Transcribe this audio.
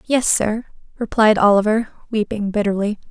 "Yes, sir," replied Oliver, weeping bitterly.